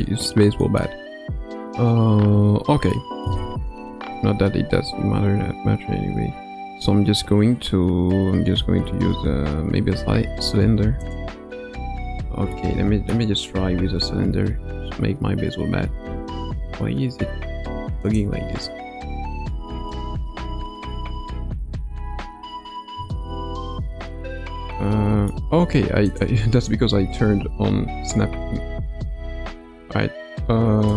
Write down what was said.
use baseball bat. Okay. Not that it doesn't matter that much anyway. So I'm just going to use maybe a cylinder. Okay, let me just try with a cylinder to make my baseball bat. Why is it bugging like this? Okay, that's because I turned on snap. Alright,